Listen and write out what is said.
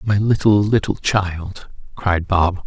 "My little child," cried Bob.